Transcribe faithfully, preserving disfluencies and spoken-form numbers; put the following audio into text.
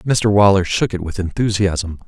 Mister Waller shook it with enthusiasm.